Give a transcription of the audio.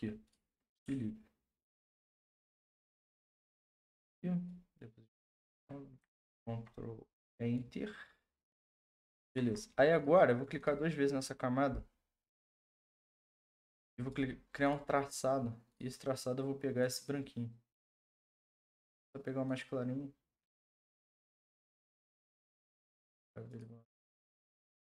Aqui, ó. Se liga. Aqui, depois Ctrl Enter. Beleza. Aí agora eu vou clicar 2 vezes nessa camada. E vou criar um traçado. E esse traçado eu vou pegar esse branquinho. Vou pegar o mais clarinho.